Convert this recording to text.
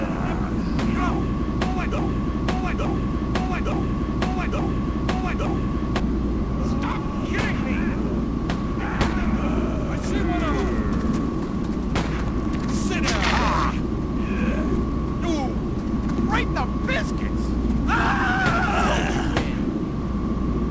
(no speech)